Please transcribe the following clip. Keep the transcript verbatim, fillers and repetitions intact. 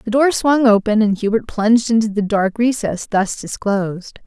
The door swung open and Hubert plunged into the dark recess thus disclosed.